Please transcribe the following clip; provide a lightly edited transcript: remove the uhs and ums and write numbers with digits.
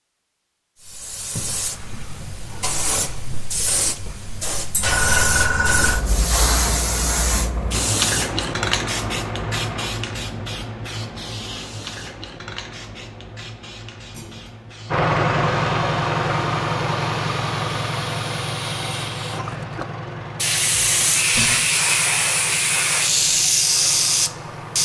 (no speech)